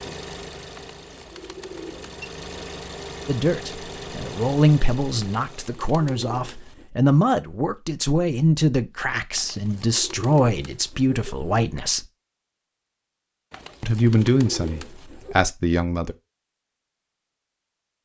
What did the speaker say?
The dirt and rolling pebbles knocked the corners off, and the mud worked its way into the cracks and destroyed its beautiful whiteness. "What have you been doing, Sonny?" asked the young mother.